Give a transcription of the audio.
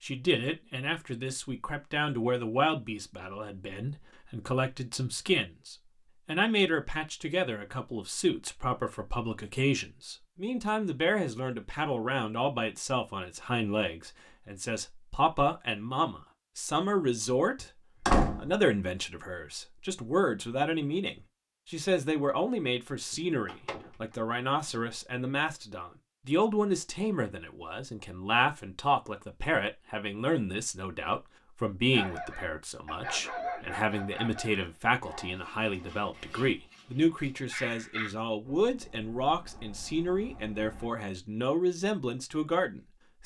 She did it, and after this we crept down to where the wild beast battle had been and collected some skins. And I made her patch together a couple of suits proper for public occasions. Meantime, the bear has learned to paddle round all by itself on its hind legs and says, "Papa and Mama." Summer resort? Another invention of hers. Just words without any meaning. She says they were only made for scenery, like the rhinoceros and the mastodon. The old one is tamer than it was and can laugh and talk like the parrot, having learned this, no doubt, from being with the parrot so much, and having the imitative faculty in a highly developed degree. The new creature says it is all woods and rocks and scenery and therefore has no resemblance to a garden.